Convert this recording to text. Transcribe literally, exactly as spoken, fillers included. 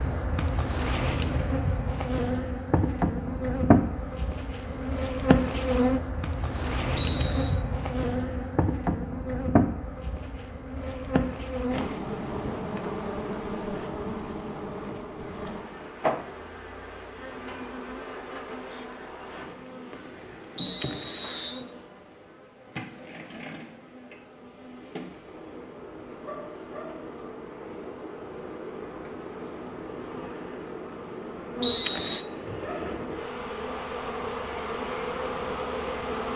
(no speech)